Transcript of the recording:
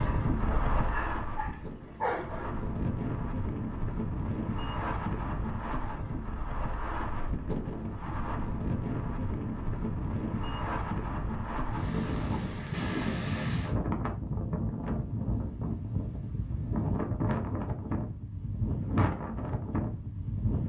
(no speech)